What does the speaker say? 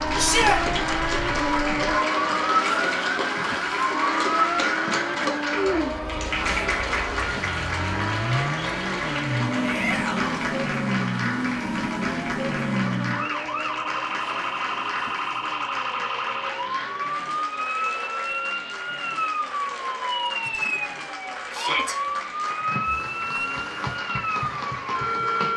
Shit.